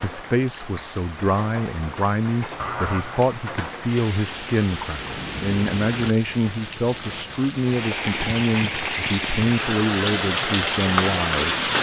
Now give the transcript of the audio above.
His face was so dry and grimy that he thought he could feel his skin crackle. In imagination, he felt the scrutiny of his companions as he painfully labored through some lies.